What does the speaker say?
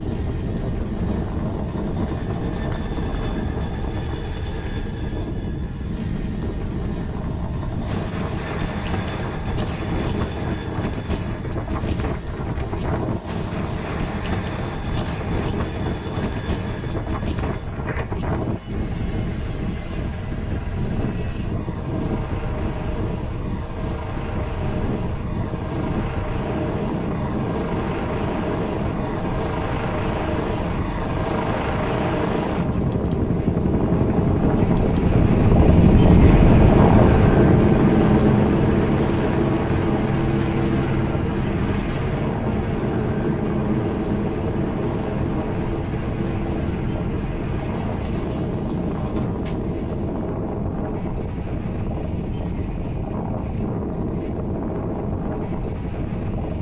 (no speech)